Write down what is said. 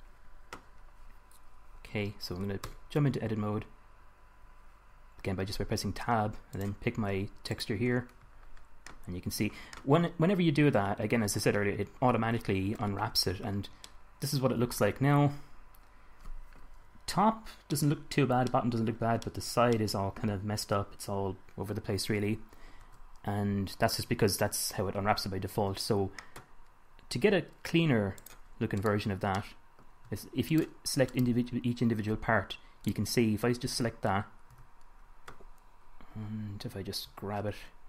Okay, so I'm going to jump into edit mode again by pressing tab and then pick my texture here. And you can see whenever you do that, again, as I said earlier, it automatically unwraps it, and this is what it looks like now. Top doesn't look too bad, bottom doesn't look bad, but the side is all kind of messed up. It's all over the place really, and that's just because that's how it unwraps it by default. So to get a cleaner looking version of that, if you select each individual part, you can see if I just select that, and if I just grab it,